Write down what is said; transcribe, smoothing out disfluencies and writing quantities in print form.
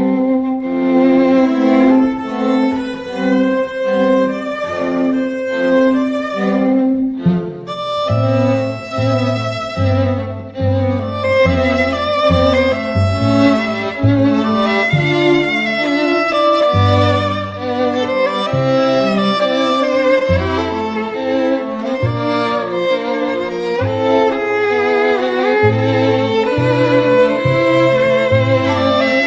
(no speech)